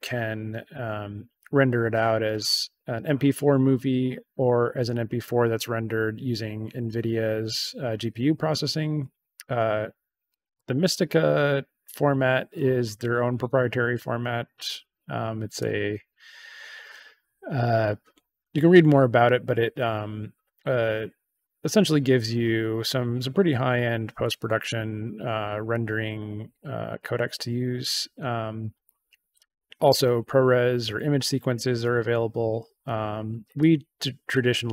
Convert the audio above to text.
can render it out as an MP4 movie or as an MP4 that's rendered using NVIDIA's GPU processing. The Mystica format is their own proprietary format. It's a you can read more about it, but it essentially gives you some pretty high-end post-production rendering codecs to use. Also, ProRes or image sequences are available. We traditionally